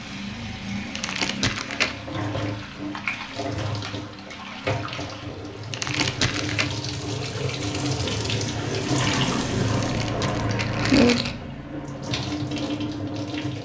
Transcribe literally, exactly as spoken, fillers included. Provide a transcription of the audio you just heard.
Mm.